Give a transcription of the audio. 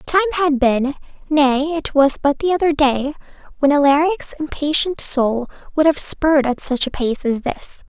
Time had been, nay, it was but the other day, when Alaric's impatient soul would have spurred at such a pace as this.